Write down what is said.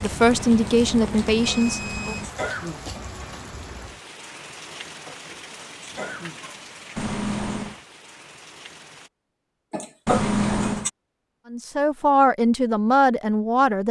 The first indication of impatience. So far into the mud and water that